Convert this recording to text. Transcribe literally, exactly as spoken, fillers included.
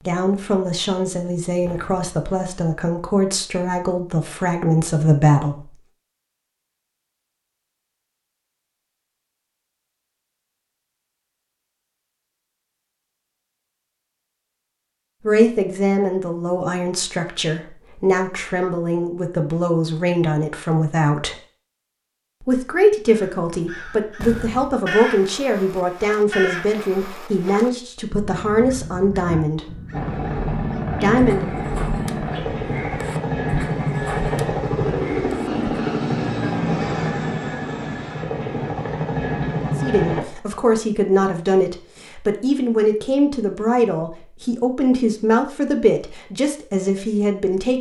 Down from the Champs-Élysées and across the Place de la Concorde straggled the fragments of the battle. Wraith examined the low iron structure, now trembling with the blows rained on it from without. With great difficulty, but with the help of a broken chair he brought down from his bedroom, he managed to put the harness on Diamond. Diamond... Of course, he could not have done it, but even when it came to the bridle, he opened his mouth for the bit, just as if he had been taken